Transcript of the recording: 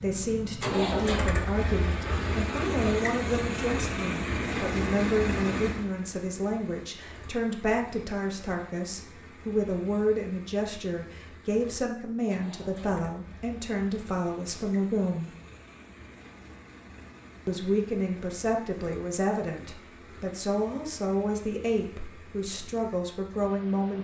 They seemed to be deep in argument, and finally one of them addressed me, but remembering my ignorance of his language, turned back to Aristarchus, who with a word and a gesture gave some command to the fellow, and turned to follow us from the room. He was weakening perceptibly, it was evident, but so also was the ape, whose struggles were growing momentarily